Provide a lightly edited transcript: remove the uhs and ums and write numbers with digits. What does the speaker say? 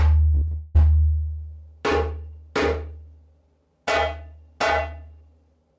(no speech)